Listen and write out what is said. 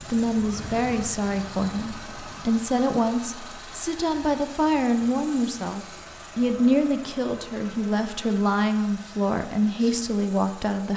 The man was very sorry for him, and said at once, "Sit down by the fire and warm yourself." He had nearly killed her; he left her lying on the floor, and hastily walked out of the